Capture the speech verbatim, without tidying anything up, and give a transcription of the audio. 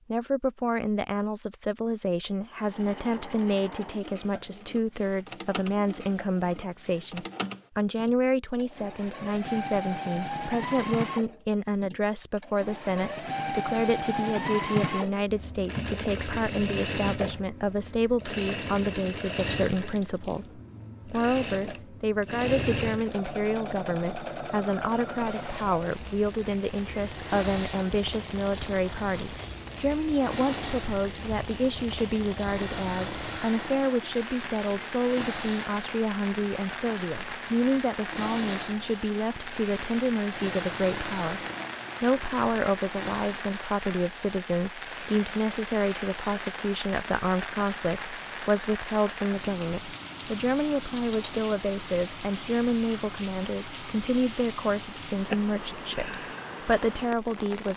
Never before in the annals of civilization has an attempt been made to take as much as two-thirds of a man's income by taxation. On January twenty-second, nineteen seventeen, President Wilson, in an address before the Senate, declared it to be a duty of the United States to take part in the establishment of a stable peace on the basis of certain principles. Moreover, they regarded the German imperial government as an autocratic power wielded in the interest of an ambitious military party. Germany at once proposed that the issue should be regarded as an affair which should be settled solely between Austria-Hungary and Serbia, meaning that the small nation should be left to the tender mercies of a great power. No power over the lives and property of citizens, deemed necessary to the prosecution of the armed conflict, was withheld from the government. The German reply was still evasive, and German naval commanders continued their course of sinking merchant ships. But the terrible deed was